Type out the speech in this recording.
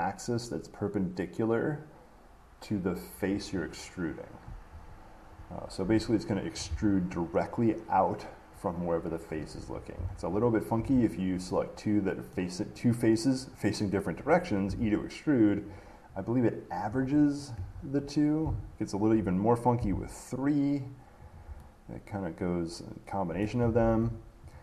axis that's perpendicular to the face you're extruding. So basically it's going to extrude directly out from wherever the face is looking. It's a little bit funky if you select two faces facing different directions, E to extrude. I believe it averages the two. It gets a little even more funky with 3. It kind of goes a combination of them.